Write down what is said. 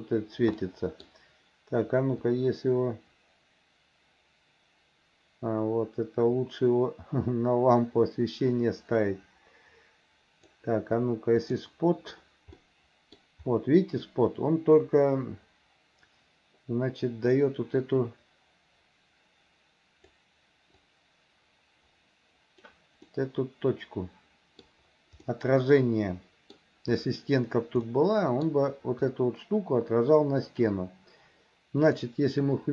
Вот это светится. Так, а ну-ка, если его... вот это лучше его на лампу освещения ставить. Так, а ну-ка, если спот... Вот, видите, спот, он только, значит, дает вот эту... эту точку отражения. Если стенка тут была, он бы вот эту вот штуку отражал на стену. Значит, если мы